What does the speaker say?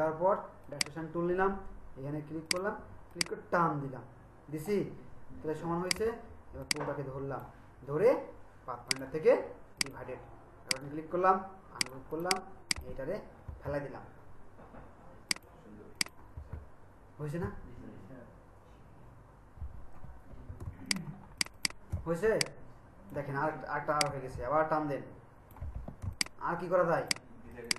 তারপর ডাইরেকশন টুল নিলাম, এখানে ক্লিক করলাম, ক্লিক করে টান দিলাম, দিছি, তাহলে সমান হয়েছে। এবার পুরোটাকে ধরলাম, ধরে পাথফাইন্ডার থেকে ডিভাইডেড, এবার ক্লিক করলাম, আনগ্রুপ করলাম, এইটারে ফেলাই দিলাম, হয়েছে না? হয়েছে? দেখেন আরেকটা আর হয়ে গেছে। আবার টান দেন, আর কি করা যায়?